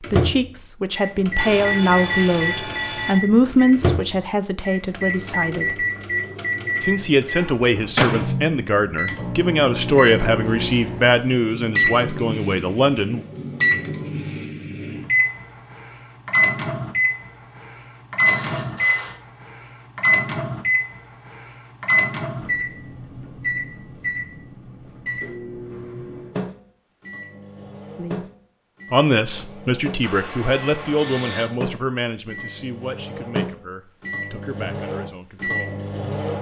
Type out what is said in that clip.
The cheeks, which had been pale, now glowed, and the movements, which had hesitated, were decided. Since he had sent away his servants and the gardener, giving out a story of having received bad news and his wife going away to London, on this, Mr. Tebrick, who had let the old woman have most of her management to see what she could make of her, took her back under his own control.